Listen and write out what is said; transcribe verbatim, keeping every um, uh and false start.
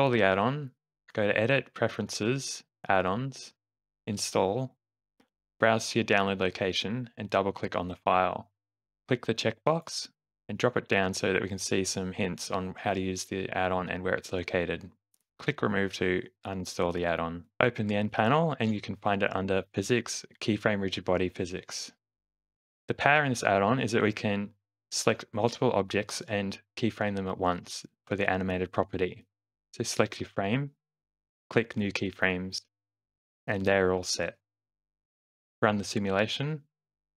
Install the add-on, go to Edit, Preferences, Add-ons, Install, browse to your download location and double-click on the file. Click the checkbox and drop it down so that we can see some hints on how to use the add-on and where it's located. Click Remove to uninstall the add-on. Open the end panel and you can find it under Physics, Keyframe Rigid Body Physics. The power in this add-on is that we can select multiple objects and keyframe them at once for the animated property. So select your frame, click New Keyframes, and they're all set. Run the simulation,